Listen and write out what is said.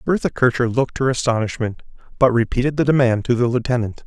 Bertha Kircher looked her astonishment, but repeated the demand to the lieutenant.